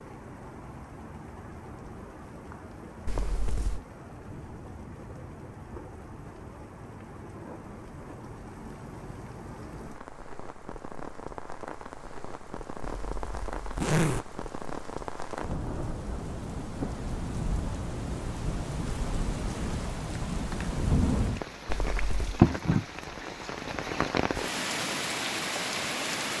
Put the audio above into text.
(no speech)